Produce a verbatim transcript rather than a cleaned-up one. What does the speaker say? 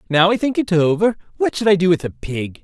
Now I think it over. What should I do with a pig?